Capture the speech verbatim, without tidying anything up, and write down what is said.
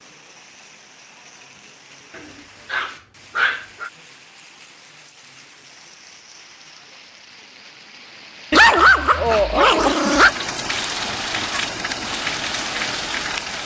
Oh, oh.